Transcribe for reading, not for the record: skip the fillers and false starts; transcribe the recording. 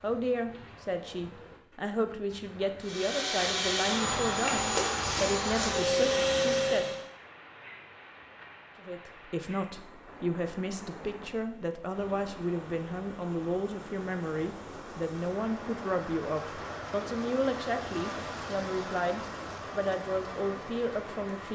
"Oh dear," said she, "I hoped we should get to the other side of the line before dark, but it never did so," she said. If not, you have missed the picture that otherwise would have been hung on the walls of your memory that no one could rob you of. "Not a mule exactly," Jan replied, "but I drove old Pier up from the